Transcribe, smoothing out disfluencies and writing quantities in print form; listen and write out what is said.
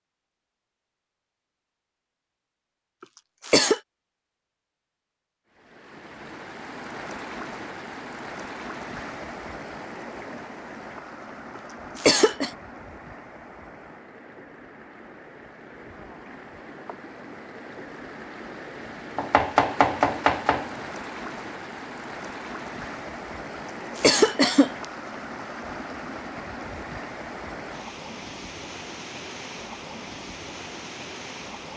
(no speech)